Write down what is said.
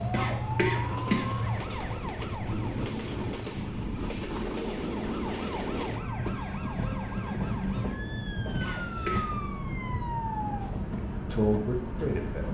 Told with great effect.